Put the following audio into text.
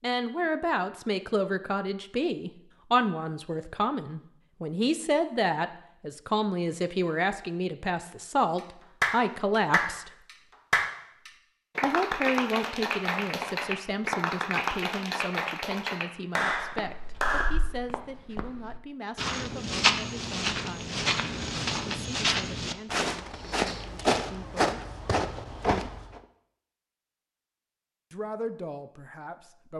And whereabouts may Clover Cottage be? On Wandsworth Common. When he said that, as calmly as if he were asking me to pass the salt, I collapsed. I hope Harry won't take it amiss if Sir Sampson does not pay him so much attention as he might expect, but he says that he will not be master of a moment of his own time. You see the sort of answer. It's rather dull, perhaps, but